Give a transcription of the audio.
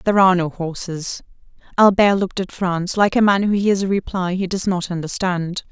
There are no horses. Albert looked at Franz like a man who hears a reply he does not understand.